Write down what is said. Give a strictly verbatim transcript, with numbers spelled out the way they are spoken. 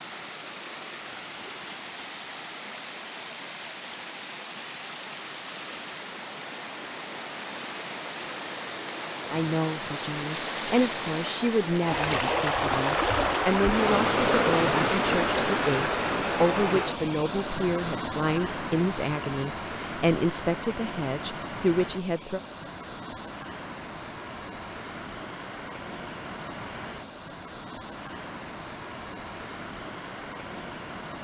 I know, said Johnny, and of course she would never have accepted me. And when he locked the door after church to the gate, over which the noble peer had climbed in his agony, and inspected the hedge through which he had thrown